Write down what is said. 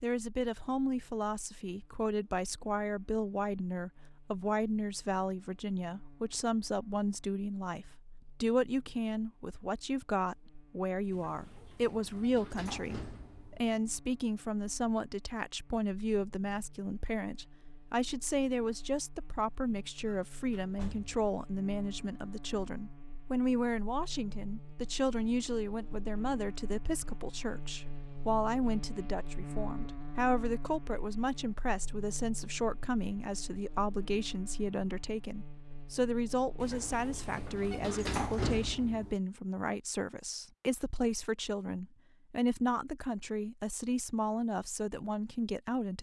There is a bit of homely philosophy quoted by Squire Bill Widener of Widener's Valley, Virginia, which sums up one's duty in life. Do what you can with what you've got, where you are. It was real country. And speaking from the somewhat detached point of view of the masculine parent, I should say there was just the proper mixture of freedom and control in the management of the children. When we were in Washington, the children usually went with their mother to the Episcopal Church, while I went to the Dutch Reformed. However, the culprit was much impressed with a sense of shortcoming as to the obligations he had undertaken, so the result was as satisfactory as if the quotation had been from the right service. It's the place for children, and if not the country, a city small enough so that one can get out into